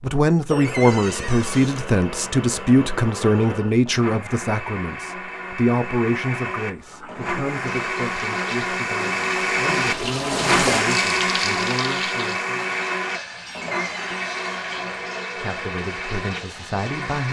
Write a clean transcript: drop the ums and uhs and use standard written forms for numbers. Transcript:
But when the Reformers proceeded thence to dispute concerning the nature of the sacraments, the operations of grace, the terms of acceptance with the Captivated Provincial Society by